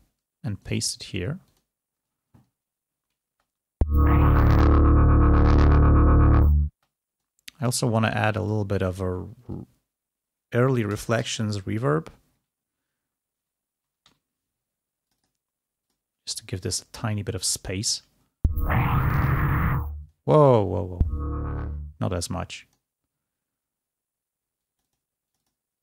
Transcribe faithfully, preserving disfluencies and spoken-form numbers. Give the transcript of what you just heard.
and paste it here. I also want to add a little bit of a early reflections reverb, just to give this a tiny bit of space. Whoa, whoa, whoa. Not as much.